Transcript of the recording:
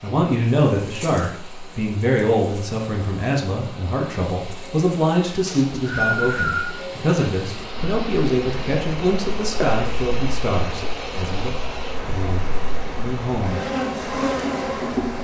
I want you to know that the shark, being very old and suffering from asthma and heart trouble, was obliged to sleep with his mouth open. Because of this, Pinocchio was able to catch a glimpse of the sky filled with stars as he looked home.